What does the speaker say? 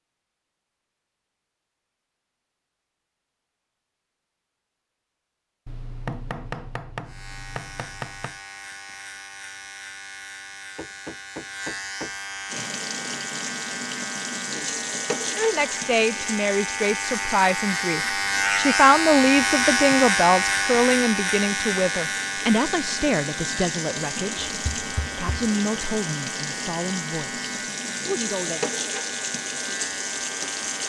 The next day, to Mary's great surprise and grief, she found the leaves of the dingle bells curling and beginning to wither. And as I stared at this desolate wreckage, Captain Nemo told me in a solemn voice, "Wouldn't go there."